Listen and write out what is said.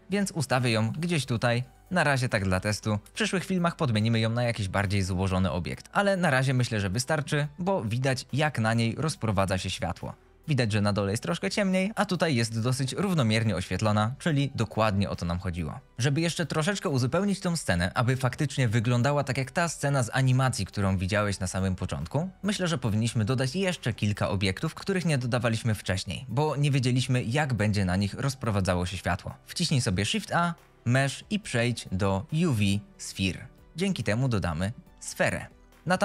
więc ustawię ją gdzieś tutaj. Na razie tak dla testu. W przyszłych filmach podmienimy ją na jakiś bardziej złożony obiekt. Ale na razie myślę, że wystarczy, bo widać jak na niej rozprowadza się światło. Widać, że na dole jest troszkę ciemniej, a tutaj jest dosyć równomiernie oświetlona, czyli dokładnie o to nam chodziło. Żeby jeszcze troszeczkę uzupełnić tą scenę, aby faktycznie wyglądała tak jak ta scena z animacji, którą widziałeś na samym początku, myślę, że powinniśmy dodać jeszcze kilka obiektów, których nie dodawaliśmy wcześniej, bo nie wiedzieliśmy, jak będzie na nich rozprowadzało się światło. Wciśnij sobie Shift A, Mesh i przejdź do UV Sphere. Dzięki temu dodamy sferę.